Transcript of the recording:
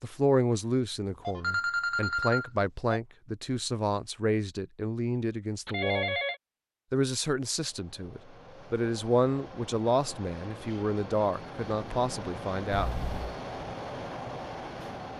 The flooring was loose in the corner, and plank by plank, the two savants raised it and leaned it against the wall. There is a certain system to it, but it is one which a lost man, if he were in the dark, could not possibly find out.